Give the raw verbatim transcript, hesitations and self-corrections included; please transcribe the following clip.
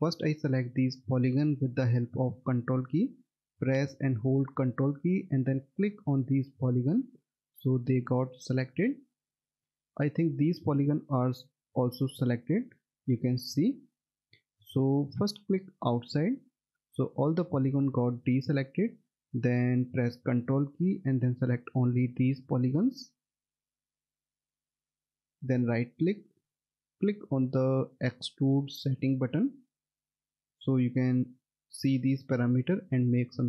First I select these polygon with the help of Control key, press and hold Control key and then click on these polygon, so they got selected. I think these polygon are also selected, you can see. So first click outside, so all the polygon got deselected. Then press Control key and then select only these polygons. Then right click, click on the extrude setting button, so you can see these parameters and make some